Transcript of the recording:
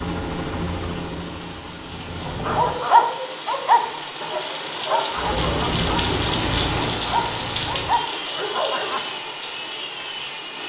(no speech)